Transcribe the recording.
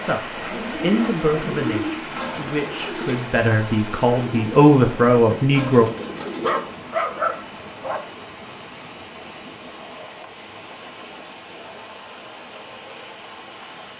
So, in the birth of a nation, which could better be called the overthrow of Negro...